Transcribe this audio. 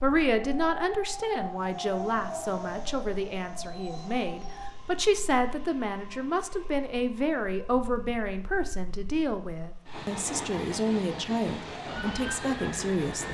Maria did not understand why Joe laughed so much over the answer he had made, but she said that the manager must have been a very overbearing person to deal with. My sister is only a child and takes nothing seriously.